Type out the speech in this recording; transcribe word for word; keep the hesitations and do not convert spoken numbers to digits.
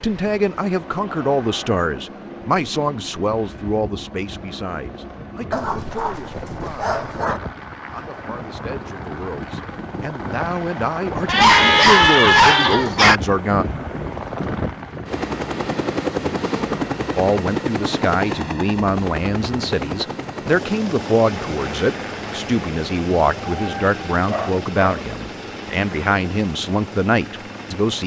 Tag and I have conquered all the stars. My song swells through all the space besides. I come victorious from God on the farthest edge of the worlds, and thou and I are to be future lords when the old gods are gone. All went through the sky to gleam on lands and cities. There came the fog towards it, stooping as he walked with his dark brown cloak about him, and behind him slunk the night to go see